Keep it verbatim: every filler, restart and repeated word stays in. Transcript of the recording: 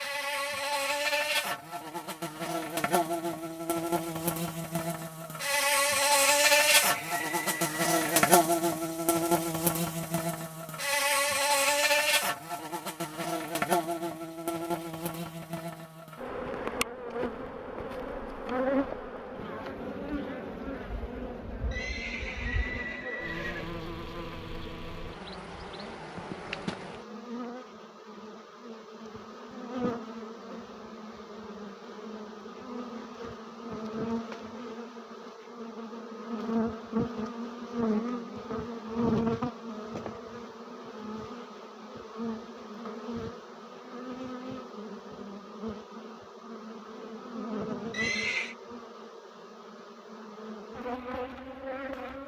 (no speech)